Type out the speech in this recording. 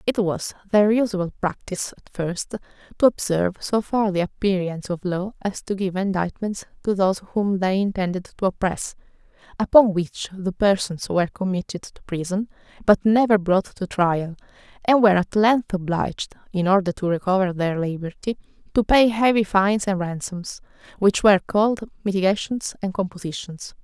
It was their usual practice at first to observe so far the appearance of law as to give indictments to those whom they intended to oppress, upon which the persons were committed to prison, but never brought to trial, and were at length obliged, in order to recover their liberty, to pay heavy fines and ransoms, which were called mitigations and compositions.